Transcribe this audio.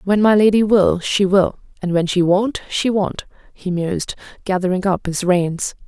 "When my lady will, she will, and when she won't, she won't," he mused, gathering up his reins.